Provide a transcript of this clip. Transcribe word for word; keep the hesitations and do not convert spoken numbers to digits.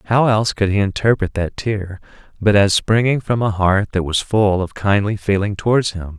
How else could he interpret that tear but as springing from a heart that was full of kindly feeling towards him?